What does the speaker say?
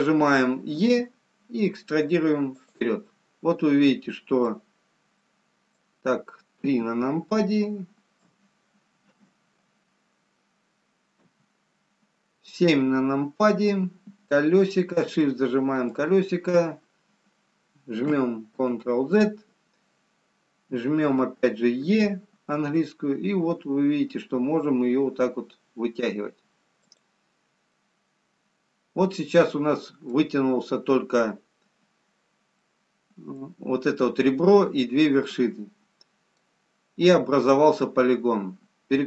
Нажимаем Е и экстрадируем вперед. Вот вы видите, что так, 3 на нампаде, 7 на нампаде, колесико, Shift зажимаем колесико, жмем Ctrl-Z, жмем опять же Е английскую, и вот вы видите, что можем ее вот так вот вытягивать. Вот сейчас у нас вытянулся только вот это вот ребро и 2 вершины. И образовался полигон.